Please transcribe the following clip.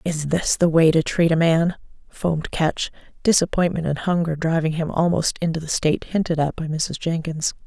"Is this the way to treat a man?" foamed Ketch, disappointment and hunger driving him almost into the state hinted at by Mrs. Jenkins.